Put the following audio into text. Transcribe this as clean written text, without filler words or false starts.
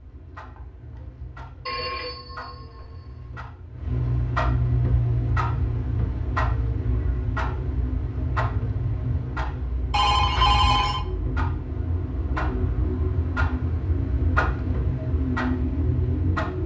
(no speech)